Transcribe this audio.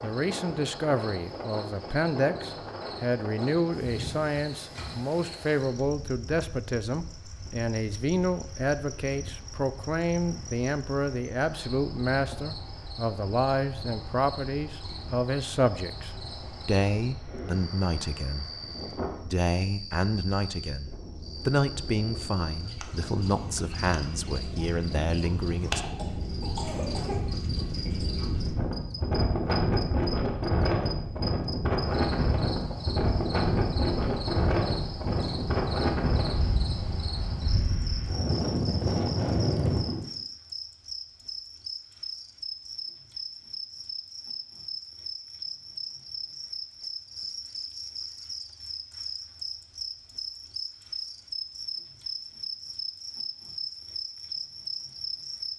The recent discovery of the Pandects had renewed a science most favorable to despotism, and his venal advocates proclaimed the emperor the absolute master of the lives and properties of his subjects. Day and night again. Day and night again. The night being fine, little knots of hands were here and there lingering at